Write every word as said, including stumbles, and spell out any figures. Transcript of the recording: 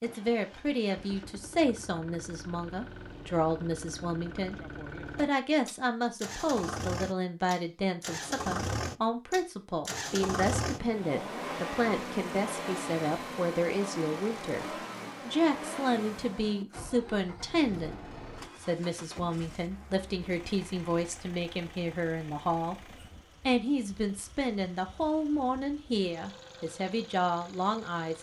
"It's very pretty of you to say so, Missus Munger," drawled Missus Wilmington, "but I guess I must oppose the little invited dance and supper on principle." Being thus dependent, the plant can best be set up where there is no winter. "Jack's learning to be superintendent," said Missus Wilmington, lifting her teasing voice to make him hear her in the hall. "And he's been spending the whole morning here." His heavy jaw, long eyes,